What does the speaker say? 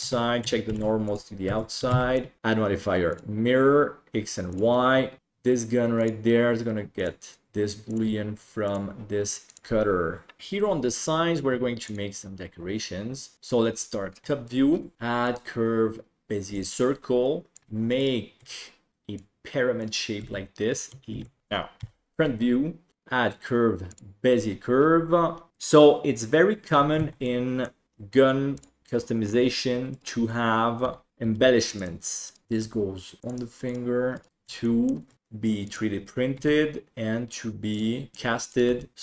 side, check the normals to the outside, add modifier mirror X and Y. This gun right there is gonna get this boolean from this cutter. Here on the sides, we're going to make some decorations. So let's start top view, add curve Bezier circle, make a pyramid shape like this. Now front view, add curve Bezier curve. So it's very common in gun customization to have embellishments. This goes on the finger to be 3D printed and to be casted.